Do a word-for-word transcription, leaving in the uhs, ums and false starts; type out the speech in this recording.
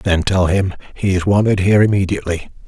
Then tell him he is wanted here immediately.